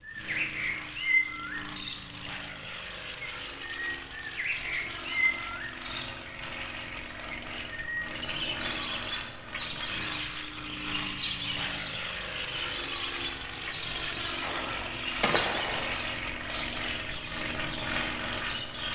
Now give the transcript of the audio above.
(no speech)